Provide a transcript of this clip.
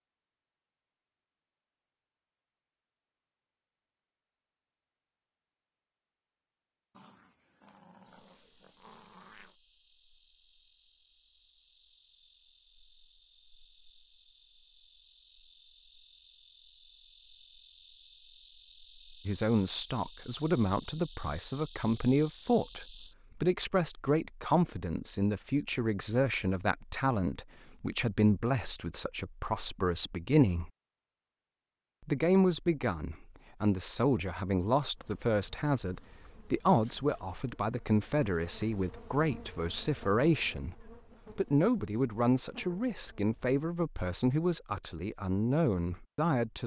His own stock as would amount to the price of a company of foot, but expressed great confidence in the future exertion of that talent which had been blessed with such a prosperous beginning. The game was begun, and the soldier having lost the first hazard, the odds were offered by the Confederacy with great vociferation, but nobody would run such a risk in favour of a person who was utterly unknown, desired to